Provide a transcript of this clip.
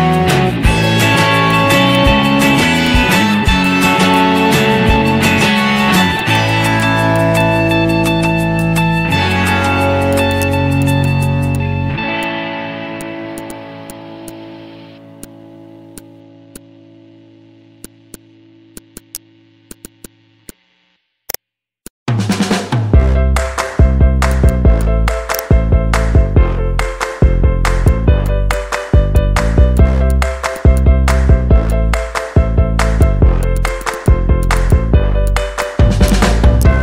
(no speech)